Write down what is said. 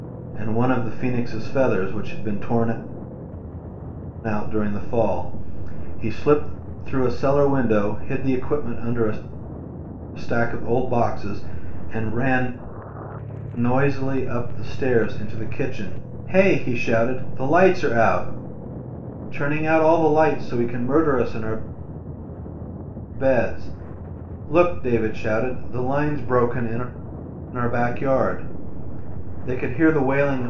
and one of the phoenix's feathers, which had been torn out during the fall. He slipped through a cellar window, hid the equipment under a stack of old boxes, and ran noisily up the stairs into the kitchen. "Hey!" he shouted. "The lights are out! Turning out all the lights so he can murder us in our beds." "Look," David shouted. "The line's broken in our backyard." They could hear the wailing